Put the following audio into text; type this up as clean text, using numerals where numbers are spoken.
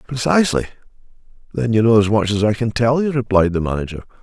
"Precisely." "Then you know as much as I can tell you," replied the manager.